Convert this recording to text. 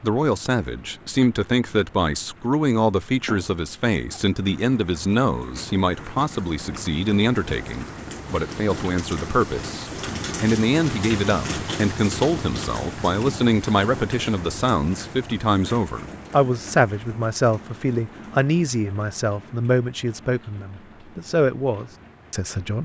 The royal savage seemed to think that by screwing all the features of his face into the end of his nose he might possibly succeed in the undertaking, but it failed to answer the purpose, and in the end he gave it up, and consoled himself by listening to my repetition of the sounds 50 times over. I was savage with myself for feeling uneasy in myself the moment she had spoken them. But so it was, says Sir John.